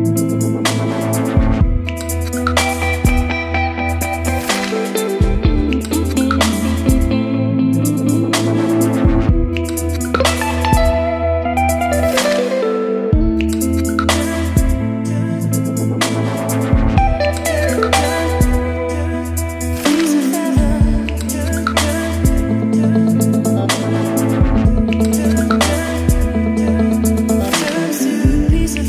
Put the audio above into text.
(no speech)